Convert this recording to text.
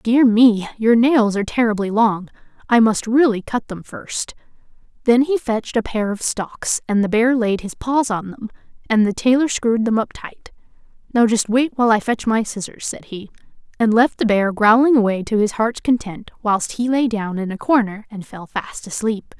Dear me, your nails are terribly long. I must really cut them first." Then he fetched a pair of stocks, and the bear laid his paws on them, and the tailor screwed them up tight. "Now just wait while I fetch my scissors," said he, and left the bear growling away to his heart's content, whilst he lay down in a corner and fell fast asleep.